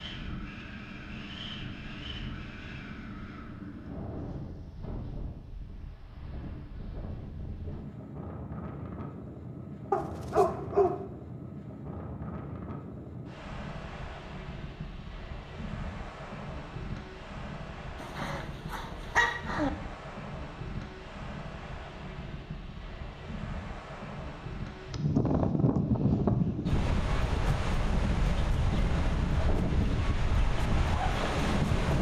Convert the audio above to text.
(no speech)